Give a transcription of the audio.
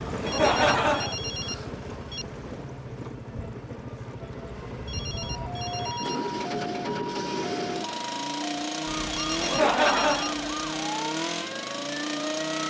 (no speech)